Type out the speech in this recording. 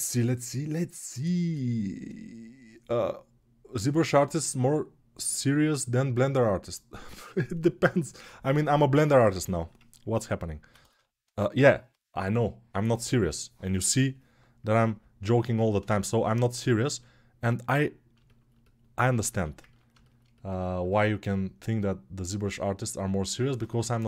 Let's see. ZBrush artist more serious than Blender artist. It depends. I mean, I'm a Blender artist now. What's happening? Yeah, I know. I'm not serious. And you see that I'm joking all the time. So I'm not serious. And I understand why you can think that the ZBrush artists are more serious, because I'm